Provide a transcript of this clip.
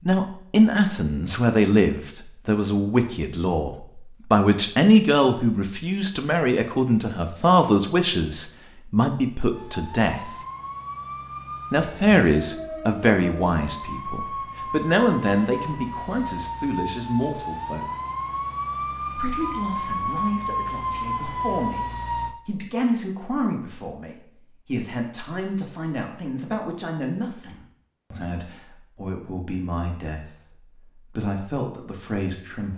Now, in Athens, where they lived, there was a wicked law, by which any girl who refused to marry according to her father's wishes might be put to death. Now, fairies are very wise people, but now and then they can be quite as foolish as mortal folk. Frederick Larsen arrived at the Clock before me. He began his inquiry before me. He has had time to find out things about which I know nothing. Or it will be my death. But I felt that the phrase trembled